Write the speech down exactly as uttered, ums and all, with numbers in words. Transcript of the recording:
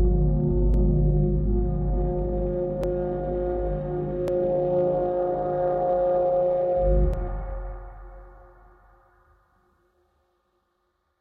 (no speech)